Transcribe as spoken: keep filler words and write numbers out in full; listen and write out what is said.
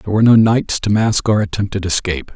There were no nights to mask our attempted escape.